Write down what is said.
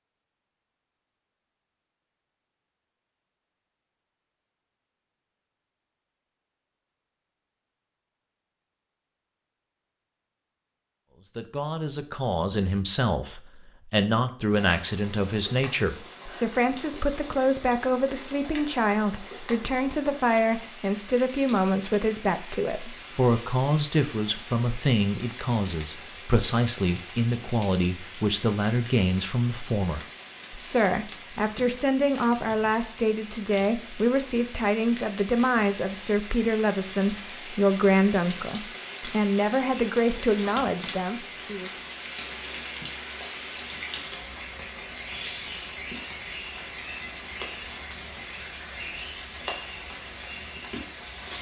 That God is a cause in himself, and not through an accident of his nature. Sir Francis put the clothes back over the sleeping child, returned to the fire, and stood a few moments with his back to it. For a cause differs from a thing it causes, precisely in the quality which the latter gains from the former. Sir, after sending off our last dated today, we received tidings of the demise of Sir Peter Levison, your granduncle, and never had the grace to acknowledge them.